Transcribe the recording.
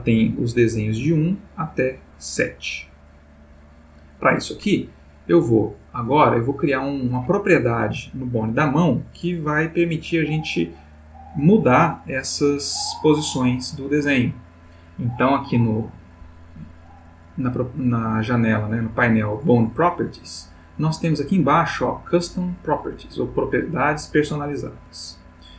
tem os desenhos de 1 até 7. Para isso aqui, eu vou criar uma propriedade no Bone da mão que vai permitir a gente mudar essas posições do desenho. Então aqui na janela, né, no painel Bone Properties, nós temos aqui embaixo Custom Properties, ou propriedades personalizadas.